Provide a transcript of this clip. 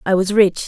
I was rich.